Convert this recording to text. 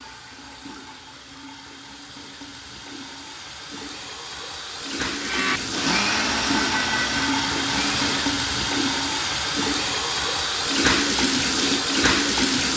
(no speech)